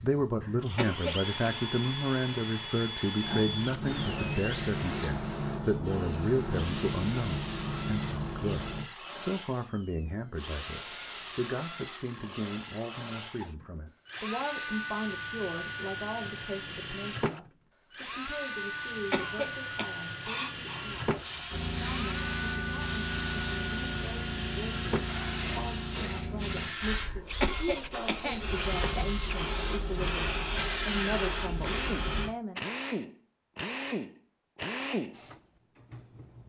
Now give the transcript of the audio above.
They were but little hampered by the fact that the memoranda referred to betrayed nothing but the bare circumstance that Laura's real parents were unknown, and so good. So far from being hampered by this, the gossip seemed to gain all the more freedom from it. The water confined the fjord, like all of the coast of the peninsula, was composed of a series of vertical columns 30 feet high, around them was a small entrance containing many old glaciers, called Mount Mystic. He himself seemed to possess an instinct of equilibrium, and never trembled. Mammon.